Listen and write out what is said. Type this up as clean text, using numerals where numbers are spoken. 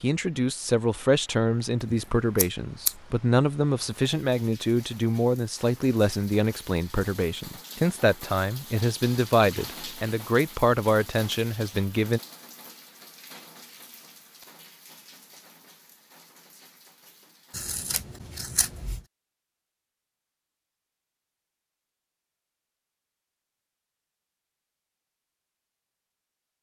He introduced several fresh terms into these perturbations, but none of them of sufficient magnitude to do more than slightly lessen the unexplained perturbations. Since that time, it has been divided, and a great part of our attention has been given